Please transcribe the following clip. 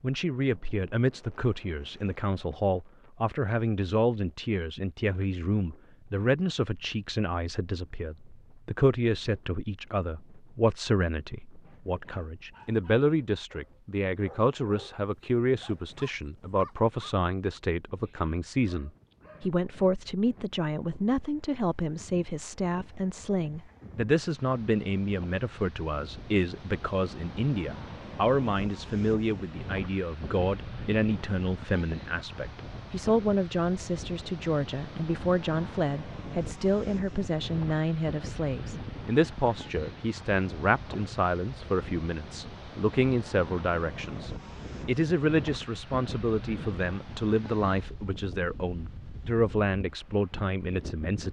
When she reappeared amidst the courtiers in the council hall, after having dissolved in tears in Thierry's room, the redness of her cheeks and eyes had disappeared. The courtiers said to each other, "What serenity! What courage!" In the Bellary district, the agriculturists have a curious superstition about prophesying the state of a coming season. He went forth to meet the giant with nothing to help him save his staff and sling. That this has not been a mere metaphor to us is because in India, our mind is familiar with the idea of God in an eternal feminine aspect. He sold one of John's sisters to Georgia, and before John fled, had still in her possession 9 head of slaves. In this posture, he stands wrapped in silence for a few minutes, looking in several directions. It is a religious responsibility for them to live the life which is their own. The of land explored time in its immensity.